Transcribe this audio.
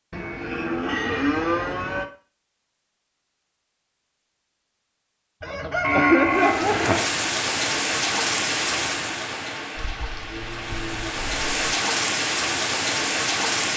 (no speech)